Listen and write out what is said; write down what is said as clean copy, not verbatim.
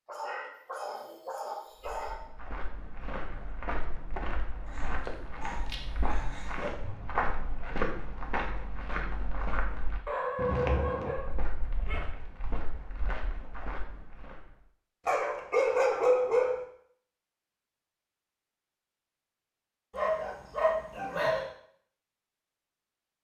(no speech)